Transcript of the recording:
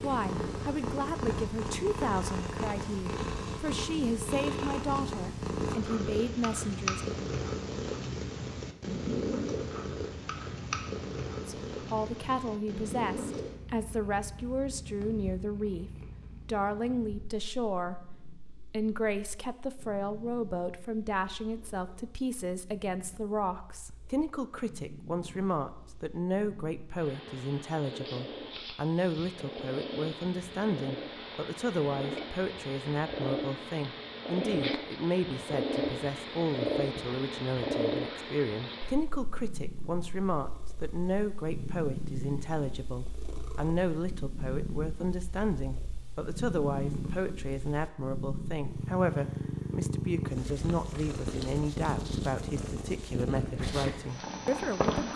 Why, I would gladly give her 2,000, cried he, for she has saved my daughter. And he bade messengers. All the cattle he possessed. As the rescuers drew near the reef, Darling leaped ashore, and Grace kept the frail rowboat from dashing itself to pieces against the rocks. A cynical critic once remarked that no great poet is intelligible, and no little poet worth understanding, but that otherwise poetry is an admirable thing. Indeed, it may be said to possess all the fatal originality of inexperience. A cynical critic once remarked that no great poet is intelligible, and no little poet worth understanding, but that otherwise poetry is an admirable thing. However, Mr. Buchan does not leave us in any doubt about his particular method of writing.